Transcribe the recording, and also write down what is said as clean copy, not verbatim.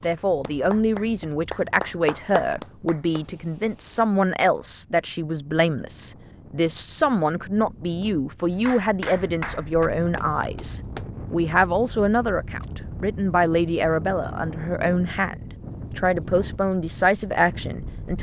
Therefore, the only reason which could actuate her would be to convince someone else that she was blameless. This someone could not be you, for you had the evidence of your own eyes. We have also another account, written by Lady Arabella under her own hand. Try to postpone decisive action until